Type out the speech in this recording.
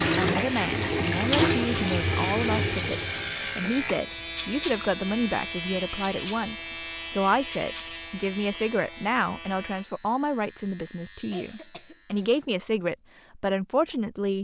I met a man like you who knows all about cricket, and he said you could have got the money back if you had applied at once. So I said, give me a cigarette now and I'll transfer all my rights in the business to you. And he gave me a cigarette, but unfortunately